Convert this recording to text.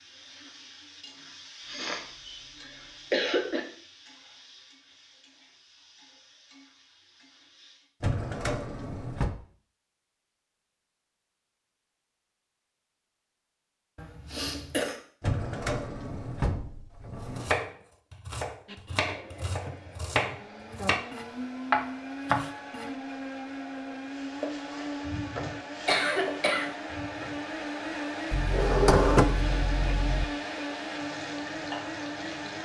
(no speech)